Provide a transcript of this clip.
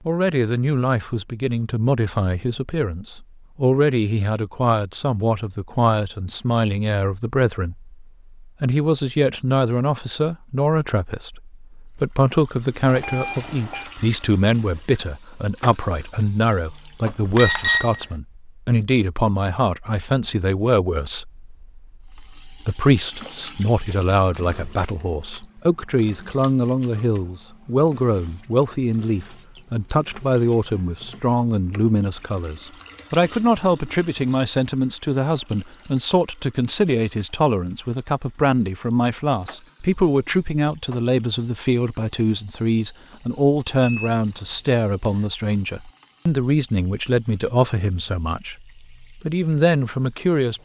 Already the new life was beginning to modify his appearance. Already he had acquired somewhat of the quiet and smiling air of the brethren, and he was as yet neither an officer nor a Trappist, but partook of the character of each. These two men were bitter and upright and narrow, like the worst of Scotsmen, and indeed, upon my heart, I fancy they were worse. The priest snorted aloud like a battle-horse. Oak trees clung along the hills, well-grown, wealthy in leaf, and touched by the autumn with strong and luminous colours. But I could not help attributing my sentiments to the husband, and sought to conciliate his tolerance with a cup of brandy from my flask. People were trooping out to the labours of the field by 2s and 3s, and all turned round to stare upon the stranger. And the reasoning which led me to offer him so much. But even then, from a curious